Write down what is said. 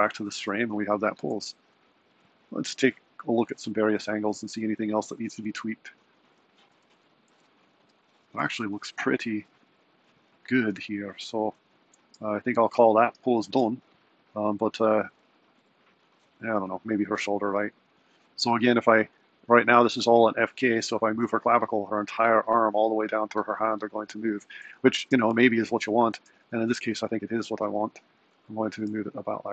back to the stream and we have that pulse. Let's take a look at some various angles and see anything else that needs to be tweaked. It actually looks pretty good here, so I think I'll call that pose done. Yeah, I don't know, maybe her shoulder, right? So again, if I, right now this is all in FK, so if I move her clavicle, her entire arm all the way down to her hand are going to move, which, you know, maybe is what you want. And in this case, I think it is what I want. I'm going to move it about like